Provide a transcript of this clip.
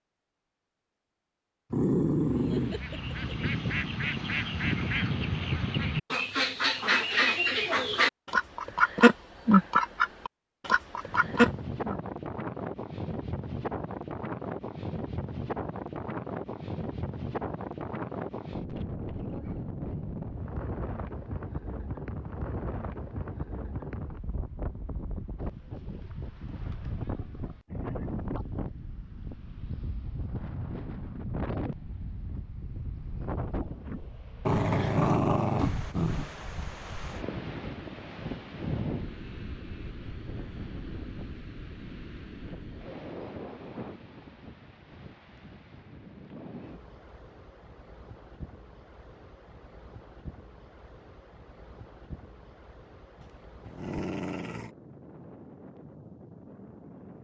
(no speech)